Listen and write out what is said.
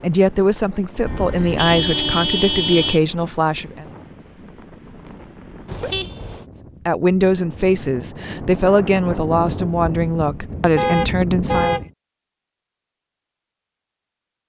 and yet there was something fitful in the eyes which contradicted the occasional flash of at windows and faces. They fell again with a lost and wandering look, and turned in silence.